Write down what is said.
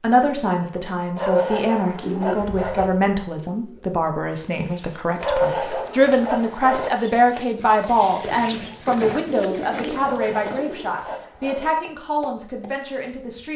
Another sign of the times was the anarchy mingled with governmentalism, the barbarous name of the correct party. Driven from the crest of the barricade by balls and from the windows of the cabaret by grapeshot, the attacking columns could venture into the street